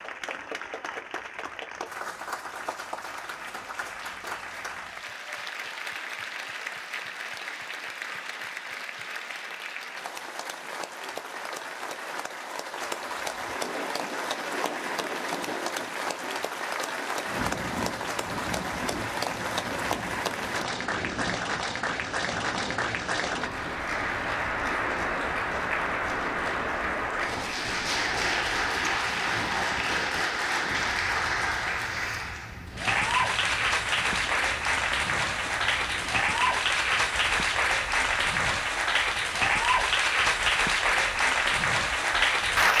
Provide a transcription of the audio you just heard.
(no speech)